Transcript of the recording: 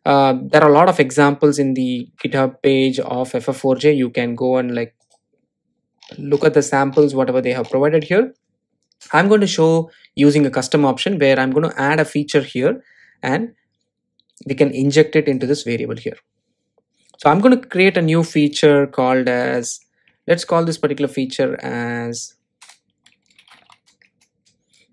There are a lot of examples in the GitHub page of FF4J. You can go and like look at the samples, whatever they have provided here. I'm going to show using a custom option where I'm going to add a feature here and we can inject it into this variable here. So I'm going to create a new feature called as, let's call this particular feature as